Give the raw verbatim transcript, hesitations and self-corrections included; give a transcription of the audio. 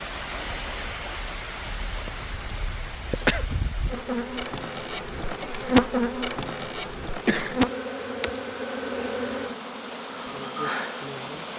(no speech)